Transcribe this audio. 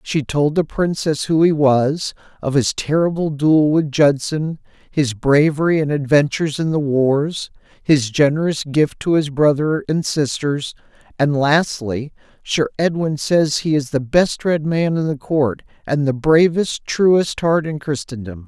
She told the princess who he was, of his terrible duel with Judson, his bravery and adventures in the wars, his generous gift to his brother and sisters, and lastly, Sir Edwin says he is the best read man in the court, and the bravest, truest heart in Christendom.